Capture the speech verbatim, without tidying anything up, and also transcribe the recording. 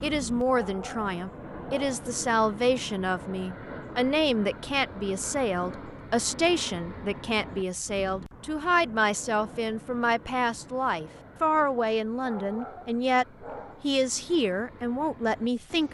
It is more than triumph. It is the salvation of me. A name that can't be assailed. A station that can't be assailed. To hide myself in from my past life. Far away in London, and yet he is here and won't let me think